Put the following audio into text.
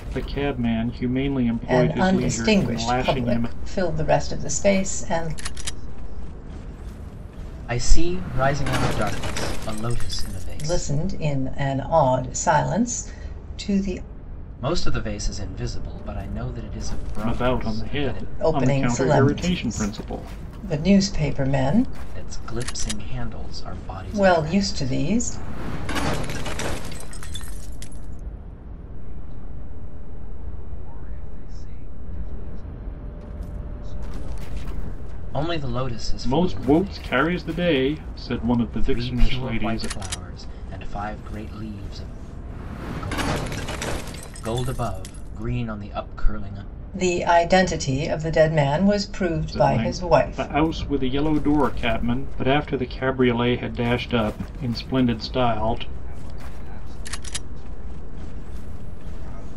The cabman humanely employed his leisure in lashing him. Filled the rest of the space, and I see, rising out of darkness, a lotus in a vase. Listened in an awed silence to the... Most of the vase is invisible, but I know that it is of bronze. About on the head, opening on the counter-irritation principle. The newspaper men, its glimpsing handles are bodies well used to these. Only the lotus is most whoops carries the day, said one of the Vixenish ladies. White flowers and 5 great leaves of gold above, green on the upcurling. The identity of the dead man was proved by his wife. The house with a yellow door, cabman. But after the cabriolet had dashed up in splendid style,